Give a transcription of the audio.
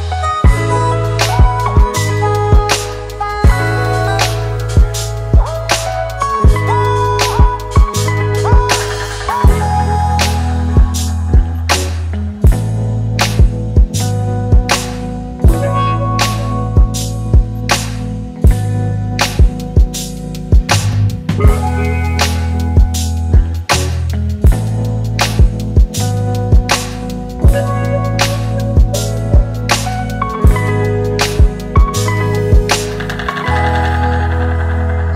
(no speech)